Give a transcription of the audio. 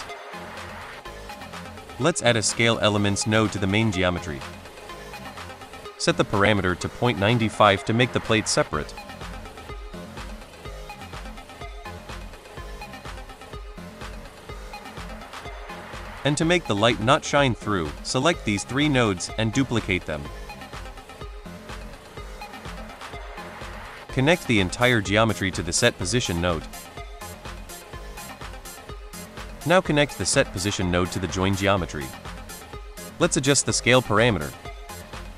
Let's add a scale elements node to the main geometry. Set the parameter to 0.95 to make the plates separate. And to make the light not shine through, select these 3 nodes and duplicate them. Connect the entire geometry to the set position node. Now connect the set position node to the join geometry. Let's adjust the scale parameter.